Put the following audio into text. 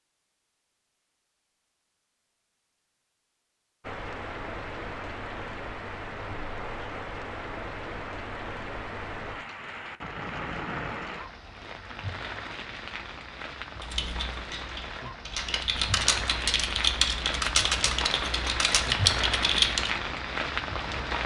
(no speech)